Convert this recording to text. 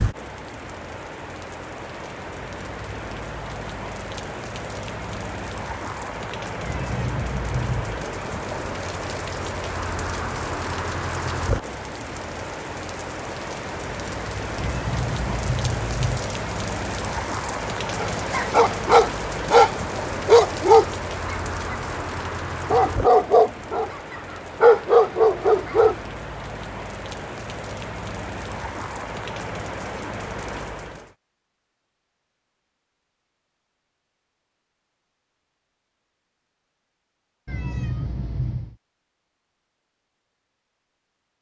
(no speech)